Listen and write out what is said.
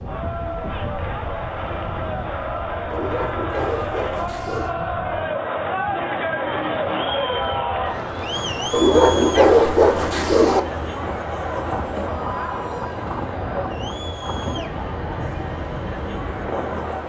(no speech)